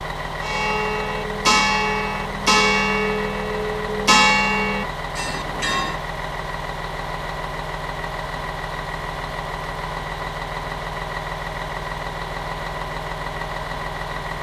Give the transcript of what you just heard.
(no speech)